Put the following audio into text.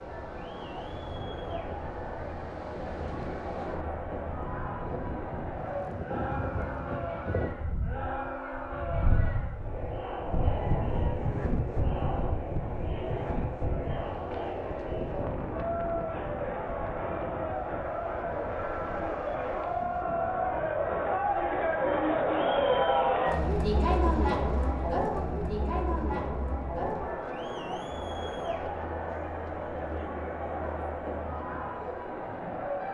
(no speech)